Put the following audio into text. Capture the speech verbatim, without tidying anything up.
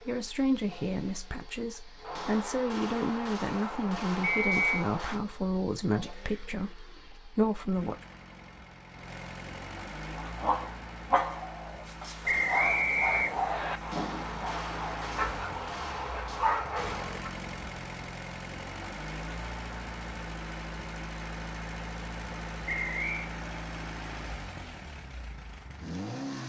You're a stranger here, Miss Patches, and so you don't know that nothing can be hidden from our powerful Lord's magic picture, nor from the watch.